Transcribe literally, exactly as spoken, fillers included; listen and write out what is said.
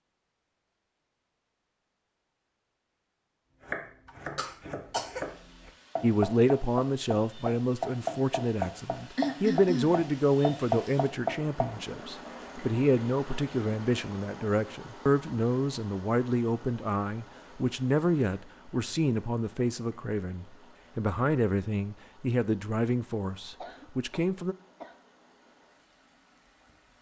He was laid upon the shelf by a most unfortunate accident. He had been exhorted to go in for the amateur championships, but he had no particular ambition in that direction. The curved nose and the widely opened eye, which never yet were seen upon the face of a craven, and behind everything he had the driving force, which came from the